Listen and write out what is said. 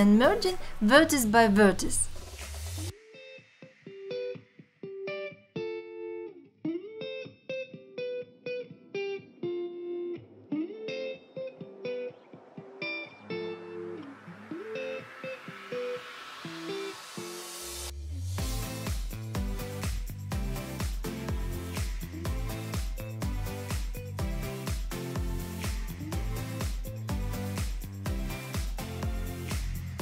and merging vertex by vertex.